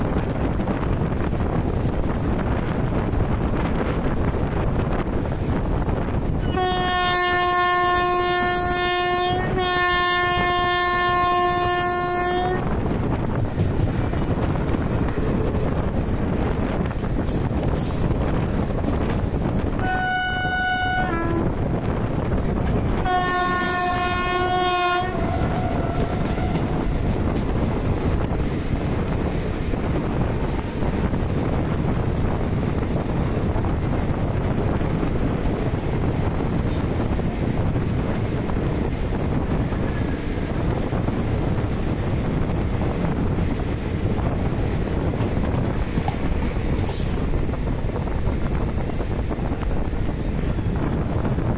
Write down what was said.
(no speech)